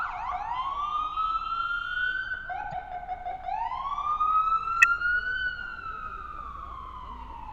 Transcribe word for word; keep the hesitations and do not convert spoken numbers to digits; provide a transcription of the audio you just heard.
(no speech)